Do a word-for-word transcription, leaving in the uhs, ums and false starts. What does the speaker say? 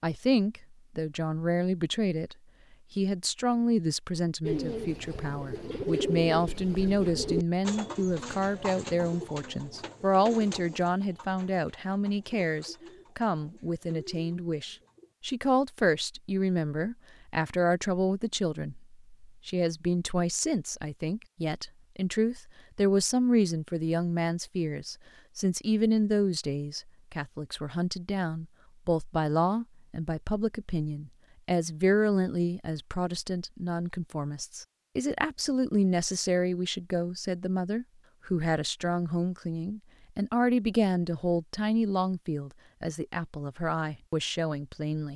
I think, though John rarely betrayed it, he had strongly this presentiment of future power, which may often be noticed in men who have carved out their own fortunes. For all winter John had found out how many cares come with an attained wish. She called first, you remember, after our trouble with the children. She has been twice since, I think. Yet, in truth, there was some reason for the young man's fears, since even in those days Catholics were hunted down, both by law and by public opinion, as virulently as Protestant nonconformists. "Is it absolutely necessary we should go?" said the mother, who had a strong home-clinging, and already began to hold tiny Longfield as the apple of her eye, was showing plainly.